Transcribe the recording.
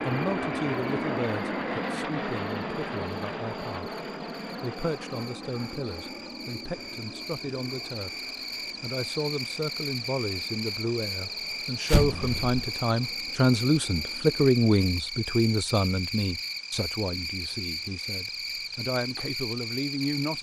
A multitude of little birds kept swooping and twittering about my path. They perched on the stone pillars, they pecked and strutted on the turf, and I saw them circle in volleys in the blue air, and show from time to time translucent, flickering wings between the sun and me. "Such one do you see," he said, "and I am capable of leaving you not